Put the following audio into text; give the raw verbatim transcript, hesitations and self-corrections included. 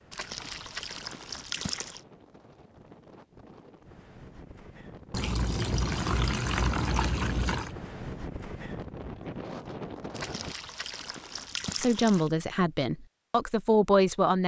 So jumbled as it had been. The four boys were on their